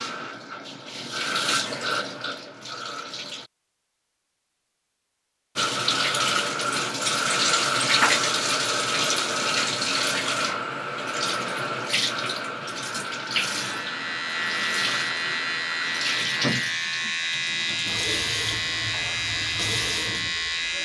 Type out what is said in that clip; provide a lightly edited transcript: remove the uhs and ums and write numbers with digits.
(no speech)